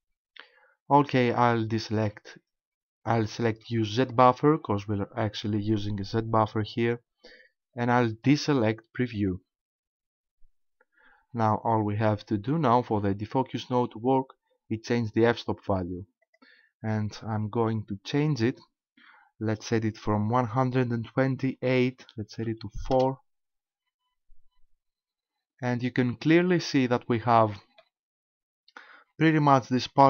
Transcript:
Okay, I'll select use Z buffer because we're actually using a Z buffer here, and I'll deselect preview. Now all we have to do now for the defocus node to work is change the f-stop value, and I'm going to change it. Let's set it from 128, let's set it to 4, and you can clearly see that we have pretty much this part